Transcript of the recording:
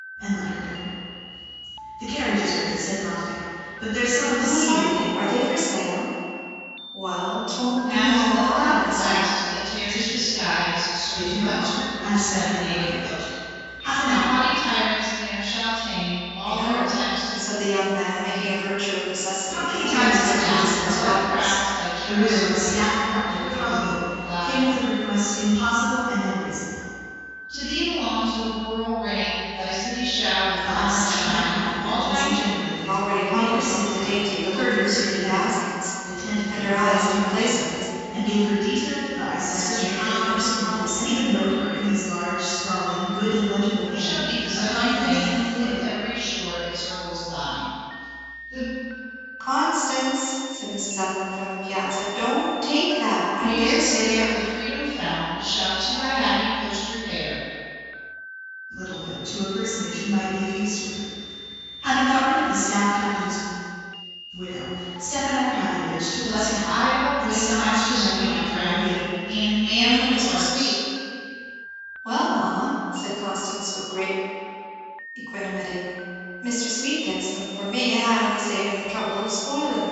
and look at her. The carriages really said nothing, but their sound Who's laughing? Are they for sale? Well, 'twon't be Now all the gone, is it? fast, the tears to skies, sweet moan, asked Betty in a foot. Half an hour. Haughty tyrants ne'er shall tame all their attempts, said the young man, making a virtue of necessity. How many times has it happened since breakfast? The widow, staff partner of Harwood, came with a request impossible and unreasonable. To thee belongs the rural reign, thy city shall with honor shine. All trying gentlemen already perceived the dainty look of her sweet baskets, and her eyes complacent, and gave her detailed advice as to how her spouse even note her in these large, sprawling, good and legible hands. Shall be the sunny thing, with every shore its rules thine. Constance, said Mrs. Evelyn from the piazza, don't take that. I dare say of the freedom found shall to thy happy post repair. Little that to a personage who might be of use to her. Having got rid of the staff captain's widow, Stepan Arkadyevitch took us to Iowa and stopped to my friend in manly speak. Well, mamma, said Constance with great equanimity, Mr. Sweet gets them for me, and I only save him the trouble of spoiling them.